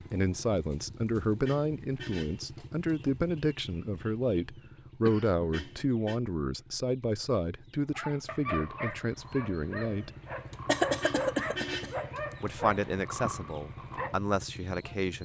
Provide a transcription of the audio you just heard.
and in silence, under her benign influence, under the benediction of her light, rode our two wanderers side by side through the transfigured and transfiguring night. Would find it inaccessible, unless she had occasion